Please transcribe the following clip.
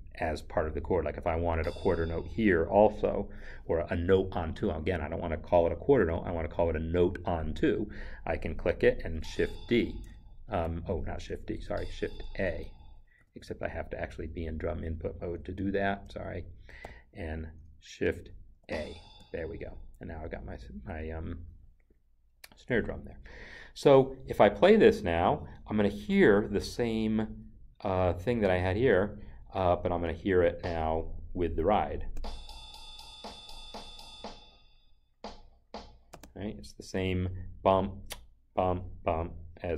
as part of the chord. Like if I wanted a quarter note here also, or a note on 2, again, I don't want to call it a quarter note, I want to call it a note on 2. I can click it and Shift D. Not Shift D, sorry, Shift A. Except I have to actually be in drum input mode to do that, sorry. And Shift A. There we go. And now I've got my snare drum there. So if I play this now, I'm going to hear the same thing that I had here, but I'm going to hear it now with the ride. Right? It's the same bump, bump, bump as